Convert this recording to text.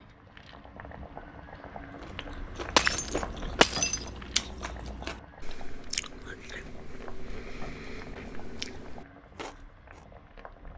(no speech)